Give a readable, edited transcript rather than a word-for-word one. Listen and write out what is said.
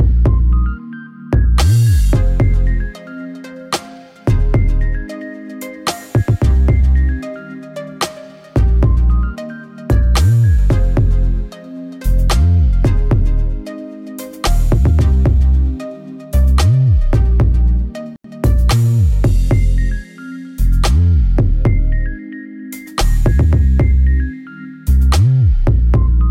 (no speech)